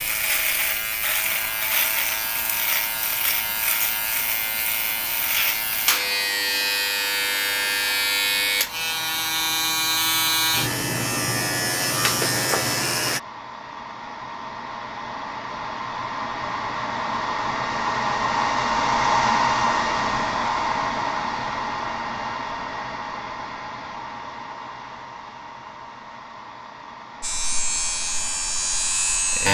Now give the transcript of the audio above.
(no speech)